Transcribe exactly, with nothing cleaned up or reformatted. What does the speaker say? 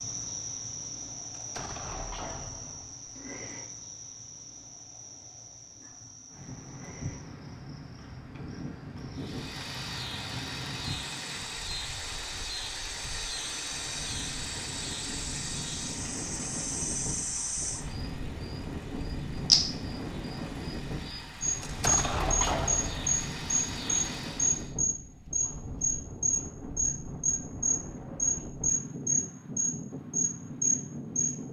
(no speech)